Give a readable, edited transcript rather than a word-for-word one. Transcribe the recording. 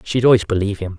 She'd always believe him.